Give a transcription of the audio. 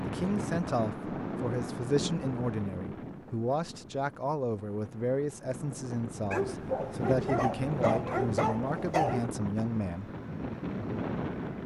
The king sent off for his physician in ordinary, who washed Jack all over with various essences and salves, so that he became white and was a remarkably handsome young man.